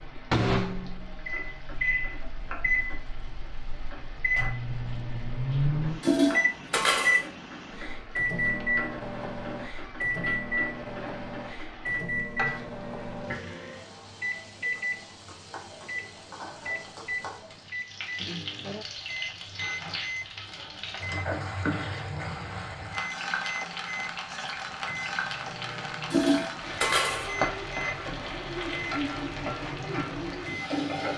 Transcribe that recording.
(no speech)